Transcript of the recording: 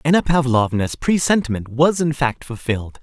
Anna Pavlovna's presentiment was in fact fulfilled.